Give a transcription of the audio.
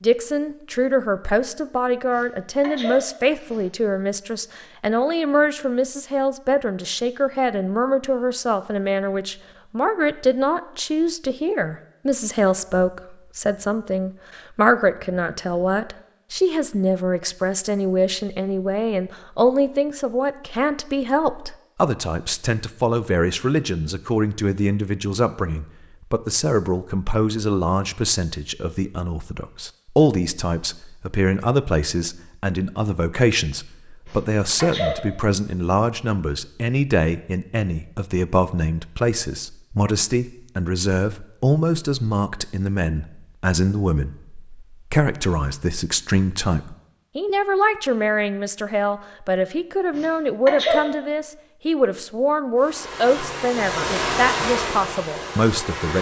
Dixon, true to her post of bodyguard, attended most faithfully to her mistress, and only emerged from Mrs. Hale's bedroom to shake her head and murmur to herself in a manner which Margaret did not choose to hear. Mrs. Hale spoke, said something, Margaret could not tell what. She has never expressed any wish in any way, and only thinks of what can't be helped. Other types tend to follow various religions according to the individual's upbringing, but the cerebral composes a large percentage of the unorthodox. All these types appear in other places and in other vocations, but they are certain to be present in large numbers any day in any of the above-named places. Modesty and reserve, almost as marked in the men as in the women, characterize this extreme type. He never liked your marrying, Mr. Hale, but if he could have known it would have come to this, he would have sworn worse oaths than ever, if that was possible. Most of the